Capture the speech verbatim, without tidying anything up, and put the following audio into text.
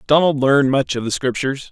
Donald learned much of the Scriptures.